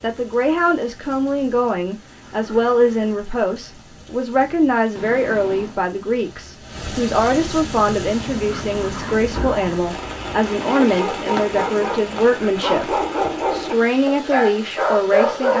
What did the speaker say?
That the greyhound is comely in going, as well as in repose, was recognized very early by the Greeks, whose artists were fond of introducing this graceful animal as an ornament in their decorative workmanship, straining at the leash or racing